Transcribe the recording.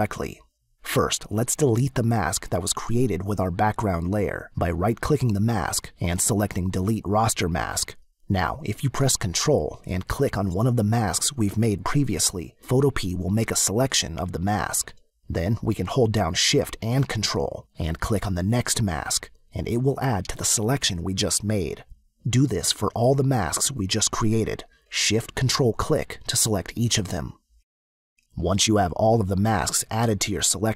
correctly. First, let's delete the mask that was created with our background layer by right-clicking the mask and selecting Delete Roster Mask. Now, if you press Ctrl and click on one of the masks we've made previously, Photopea will make a selection of the mask. Then we can hold down Shift and Ctrl and click on the next mask, and it will add to the selection we just made. Do this for all the masks we just created. Shift Ctrl click to select each of them. Once you have all of the masks added to your selection,